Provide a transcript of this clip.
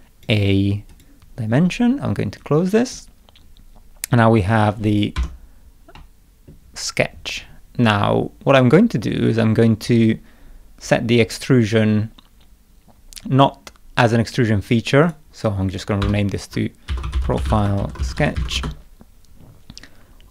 a dimension. I'm going to close this. And now we have the sketch. Now, what I'm going to do is I'm going to set the extrusion not as an extrusion feature. So I'm just going to rename this to profile sketch.